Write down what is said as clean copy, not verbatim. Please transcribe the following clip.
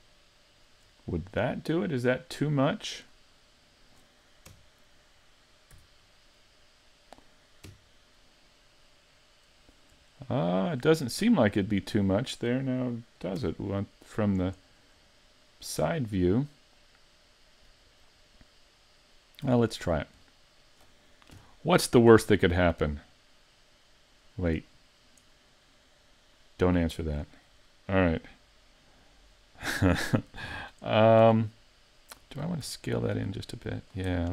Would that do it? Is that too much? It doesn't seem like it'd be too much there now, does it? From the side view. Well, let's try it. What's the worst that could happen? Wait. Don't answer that. All right. Do I want to scale that in just a bit? Yeah.